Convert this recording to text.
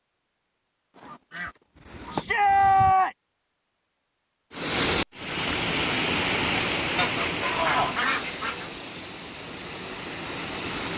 Shit!